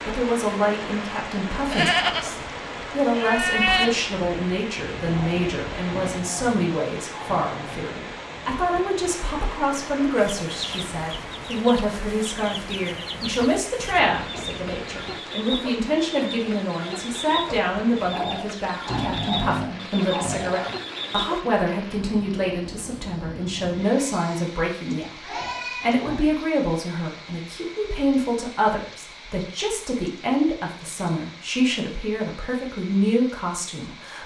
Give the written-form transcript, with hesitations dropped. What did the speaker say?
but there was a light in Captain Puffin's house. He had a less impressionable nature than Major, and was in so many ways far inferior. "I thought I would just pop across from the grocer's," she said. "What a pretty scarf, dear." "You shall miss the tram," said the Major. And with the intention of giving annoyance, he sat down in the buggy with his back to Captain Puffin and lit a cigarette. The hot weather had continued late into September and showed no signs of breaking yet, and it would be agreeable to her and acutely painful to others that just at the end of the summer she should appear in a perfectly new costume,